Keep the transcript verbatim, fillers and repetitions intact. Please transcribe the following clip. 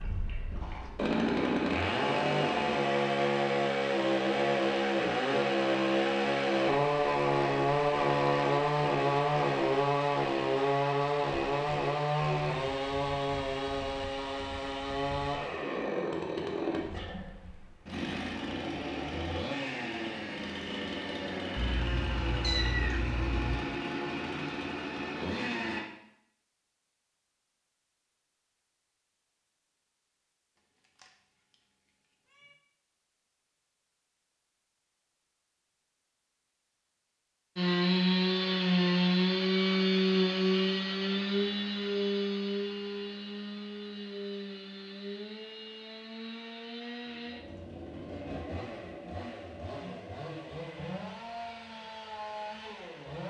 (no speech)